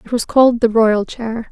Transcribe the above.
It was called the Royal Chair.